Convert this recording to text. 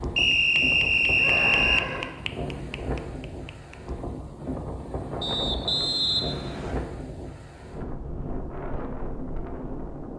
(no speech)